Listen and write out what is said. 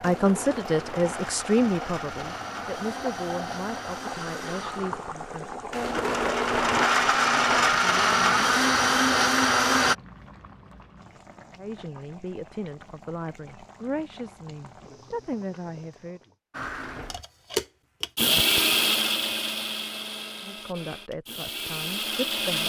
I considered it as extremely probable that Mr. Vaughan might occupy Ashley's apartment. Occasionally be a tenant of the library. Gracious me, nothing that I have heard. Conduct at such times, which they have